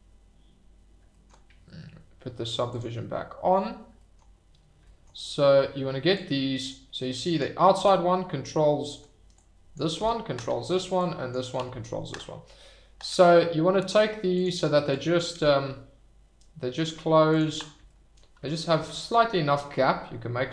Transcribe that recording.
Put the subdivision back on. So you want to get these. So you see the outside one controls this one, controls this one, and this one controls this one. So you want to take these so that they just close. They just have slightly enough gap. You can make